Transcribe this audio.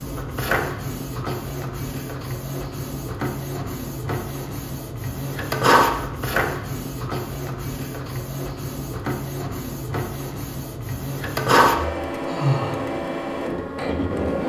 (no speech)